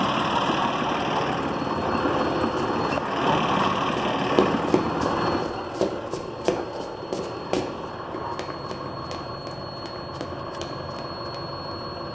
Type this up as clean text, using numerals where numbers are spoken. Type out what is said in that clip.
(no speech)